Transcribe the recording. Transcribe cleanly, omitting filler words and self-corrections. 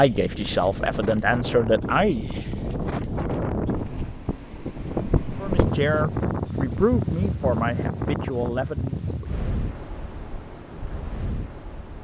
I gave the self-evident answer that I... Furnace chair reproved me for my habitual leaven.